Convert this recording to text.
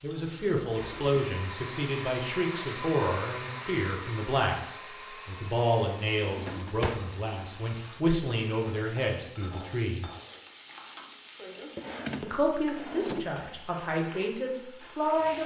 There was a fearful explosion, succeeded by shrieks of horror and fear from the blacks, as the ball and nails and broken glass went whistling over their heads through the tree. The copious discharge of hydrated fluoride